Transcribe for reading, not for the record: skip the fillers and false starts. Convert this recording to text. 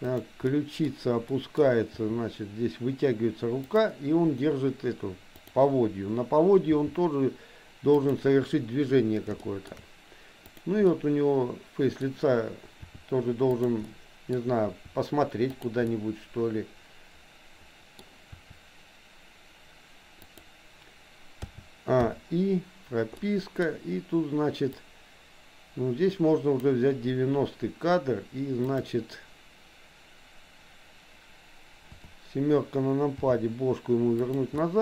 Так, ключица опускается, значит, здесь вытягивается рука, и он держит эту поводью. На поводье он тоже должен совершить движение какое-то. Ну и вот у него фейс лица тоже должен, не знаю, посмотреть куда-нибудь, что ли. И прописка, и тут, значит, ну, здесь можно уже взять 90-й кадр, и, значит, семерка на нампаде, бошку ему вернуть назад.